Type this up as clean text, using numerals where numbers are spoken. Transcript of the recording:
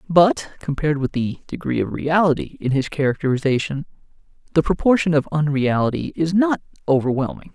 But, compared with the degree of reality in his characterization, the proportion of unreality is not overwhelming.